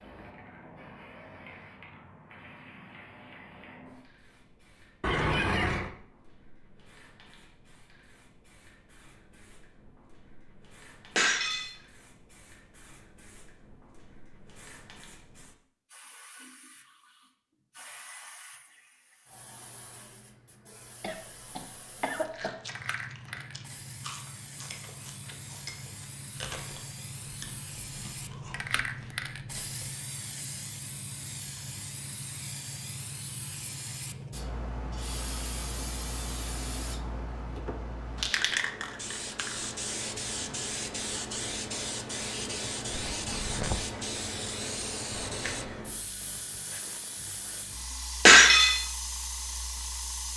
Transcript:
(no speech)